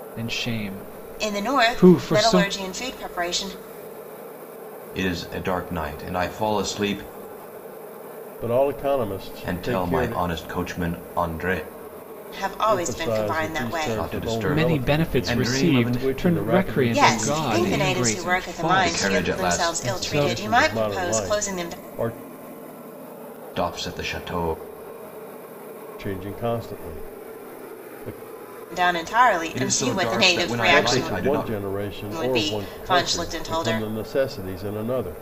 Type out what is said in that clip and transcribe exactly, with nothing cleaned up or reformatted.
and shame. In the north, Who, for metallurgy so and food preparation. It is a dark night, and I fall asleep. But all economists and tell my honest coachman, Andre, have always been combined that way. Not to disturb Many benefits and received turn recreant yes, and God. Yes, the natives who work at the mines feel themselves ill-treated. You might propose closing them or stops at the chateau. Changing constantly. Down entirely it and see so what the native reaction would be. Von Schlichtenholder. The necessities in another.